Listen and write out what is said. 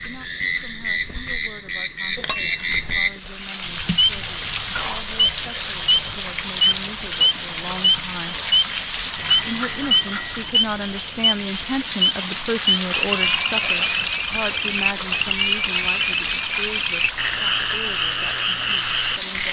Do not keep from her a single word of our conversation as far as your memory of Sylvia. Tell her especially that has made me miserable for a long time. In her innocence, she could not understand the intention of the person who had ordered supper. Hard to imagine some reason likely to displease the possibility of that complete setting